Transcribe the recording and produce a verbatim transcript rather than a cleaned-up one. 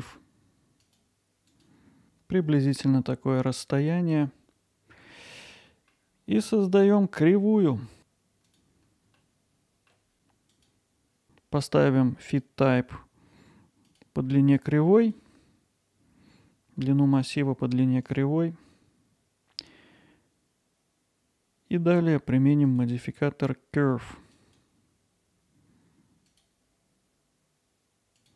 Приблизительно такое расстояние. И создаем кривую. Поставим fit type по длине кривой. Длину массива по длине кривой. И далее применим модификатор curve.